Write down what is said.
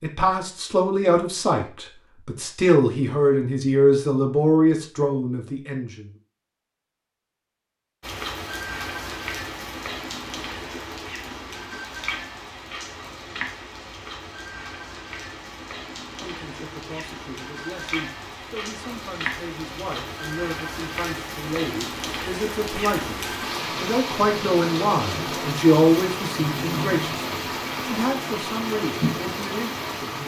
It passed slowly out of sight, but still he heard in his ears the laborious drone of the engine. The prosecutor was less easy, though he sometimes paid his wife a nervous and frantic lady visits of politeness, without quite knowing why, and she always received him graciously. She had for some reason taken an interest in him.